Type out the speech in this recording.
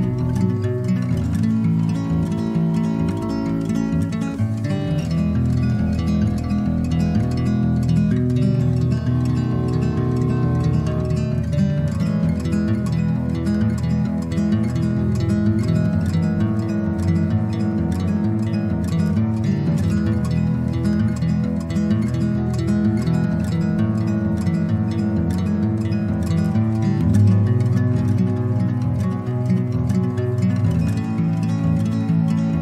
(no speech)